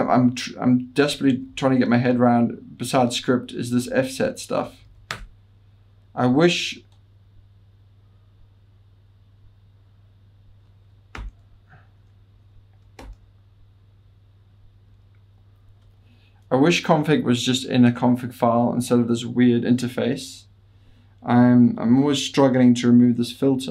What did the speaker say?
I'm desperately trying to get my head around, besides script, is this fset stuff. I wish... config was just in a config file instead of this weird interface. I'm always struggling to remove this filter.